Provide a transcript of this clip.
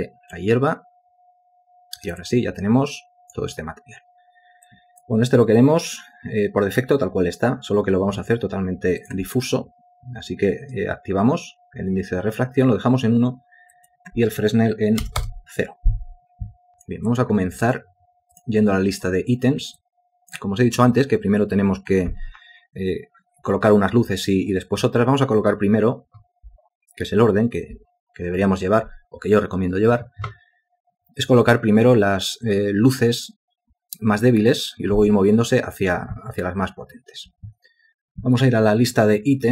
la hierba. Y ahora sí, ya tenemos todo este material. Bueno, este lo queremos por defecto tal cual está, solo que lo vamos a hacer totalmente difuso. Así que activamos el índice de refracción, lo dejamos en 1 y el Fresnel en 0. Bien, vamos a comenzar yendo a la lista de ítems. Como os he dicho antes, que primero tenemos que colocar unas luces y después otras. Vamos a colocar primero, que es el orden que deberíamos llevar, o que yo recomiendo llevar, es colocar primero las luces más débiles y luego ir moviéndose hacia las más potentes. Vamos a ir a la lista de ítems.